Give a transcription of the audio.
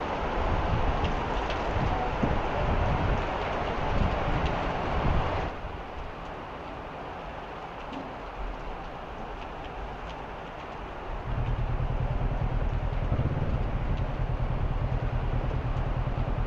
(no speech)